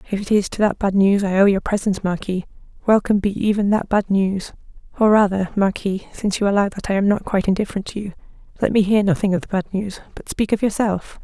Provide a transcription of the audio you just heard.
If it is to that bad news I owe your presence, Marquis, welcome be even that bad news. Or rather, Marquis, since you allow that I am not quite indifferent to you, let me hear nothing of the bad news, but speak of yourself.